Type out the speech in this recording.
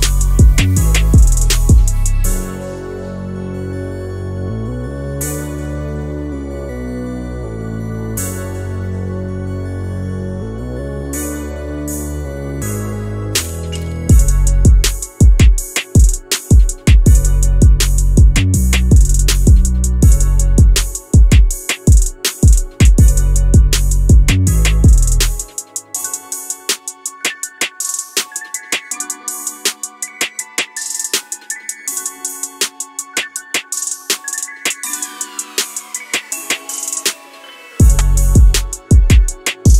(no speech)